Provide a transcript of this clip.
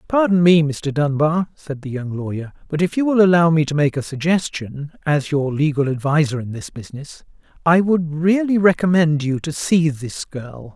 "Pardon me, Mr. Dunbar," said the young lawyer, "but if you will allow me to make a suggestion, as your legal adviser in this business, I would really recommend you to see this girl.